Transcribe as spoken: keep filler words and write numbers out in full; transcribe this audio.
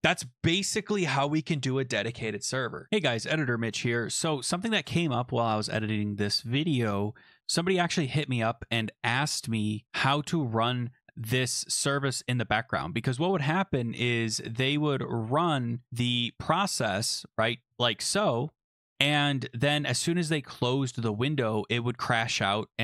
That's basically how we can do a dedicated server. Hey guys, Editor Mitch here. So something that came up while I was editing this video, somebody actually hit me up and asked me how to run this service in the background, because what would happen is they would run the process, right, like so, and then as soon as they closed the window, it would crash out